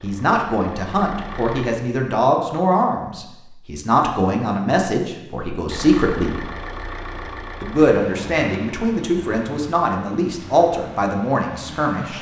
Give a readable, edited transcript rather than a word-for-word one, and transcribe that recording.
He's not going to hunt, for he has neither dogs nor arms. He's not going on a message, for he goes secretly. The good understanding between the two friends was not in the least altered by the morning's skirmish.